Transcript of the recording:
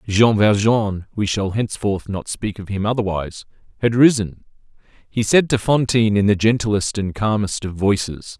Jean Valjean, we shall henceforth not speak of him otherwise, had risen. He said to Fantine in the gentlest and calmest of voices,